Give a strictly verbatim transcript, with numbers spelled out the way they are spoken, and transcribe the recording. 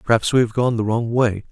Perhaps we've gone the wrong way.